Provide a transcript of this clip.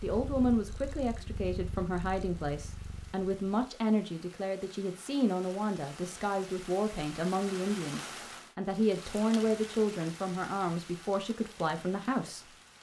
The old woman was quickly extricated from her hiding place, and with much energy declared that she had seen Onawandah disguised with war paint among the Indians, and that he had torn away the children from her arms before she could fly from the house.